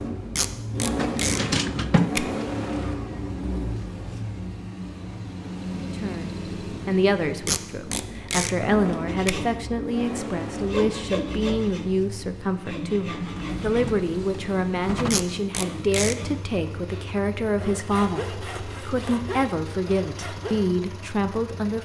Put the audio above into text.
And the others withdrew, after Eleanor had affectionately expressed a wish of being of use or comfort to him. The liberty which her imagination had dared to take with the character of his father, could he ever forgive it? Bede trampled under